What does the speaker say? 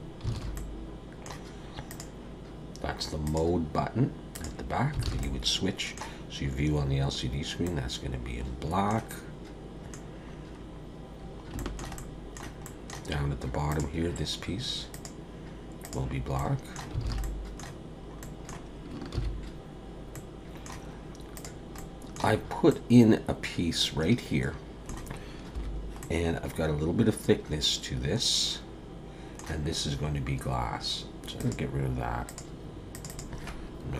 That's the mode button at the back that you would switch. So you view on the LCD screen, that's going to be in black. Down at the bottom here, this piece will be black. I put in a piece right here, and I've got a little bit of thickness to this, and this is going to be glass. So I'm going to get rid of that. I'm